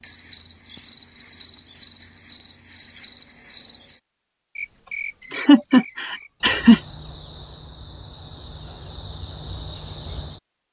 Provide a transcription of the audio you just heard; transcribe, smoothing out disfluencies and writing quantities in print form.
(no speech)